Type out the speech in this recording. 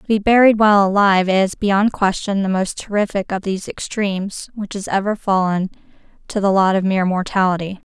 To be buried while alive is, beyond question, the most terrific of these extremes which has ever fallen to the lot of mere mortality.